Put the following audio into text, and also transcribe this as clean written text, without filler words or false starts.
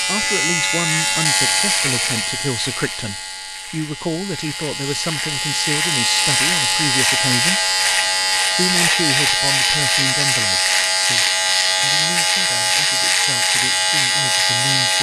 After at least one unsuccessful attempt to kill Sir Crichton, you recall that he thought there was something concealed in his study on a previous occasion? Fu Manchu hit upon the perfumed envelope, and a new shadow added itself to the extreme edge of the moon